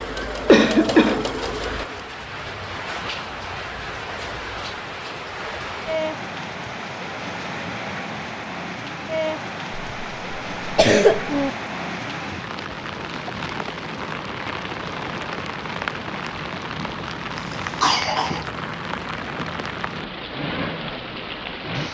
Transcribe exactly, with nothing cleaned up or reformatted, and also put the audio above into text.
(no speech)